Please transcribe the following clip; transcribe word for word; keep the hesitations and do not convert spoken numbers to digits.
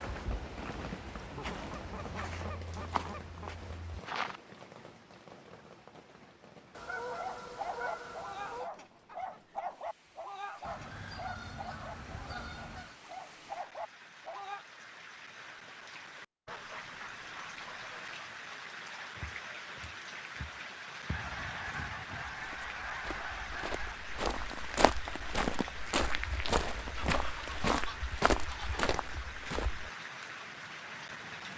(no speech)